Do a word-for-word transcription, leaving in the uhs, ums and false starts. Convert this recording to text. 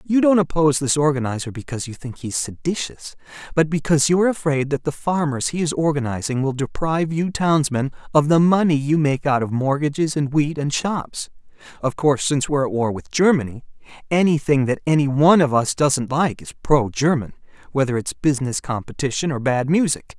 You don't oppose this organizer because you think he's seditious, but because you're afraid that the farmers he is organizing will deprive you townsmen of the money you make out of mortgages and wheat and shops. Of course, since we're at war with Germany, anything that any one of us doesn't like is pro-German, whether it's business competition or bad music.